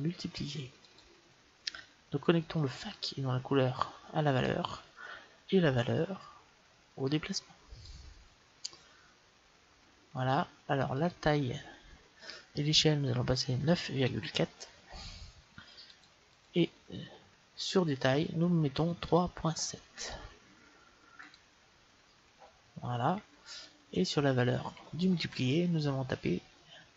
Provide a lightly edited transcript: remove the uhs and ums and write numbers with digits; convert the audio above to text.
multiplier. Nous connectons le fa qui est dans la couleur à la valeur et la valeur au déplacement. Voilà, alors la taille et l'échelle, nous allons passer 9,4 et sur détail, nous mettons 3.7. Voilà, et sur la valeur du multiplié, nous allons taper